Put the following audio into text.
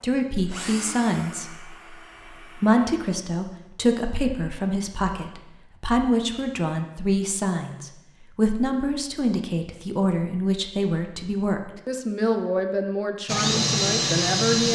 To repeat these signs. Monte Cristo took a paper from his pocket, upon which were drawn 3 signs, with numbers to indicate the order in which they were to be worked. Has Milroy been more charming tonight than ever?